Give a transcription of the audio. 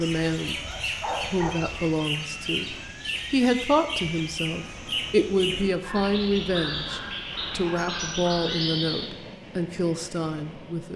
the man whom that belongs to. He had thought to himself, it would be a fine revenge to wrap a ball in the note and kill Stein with it.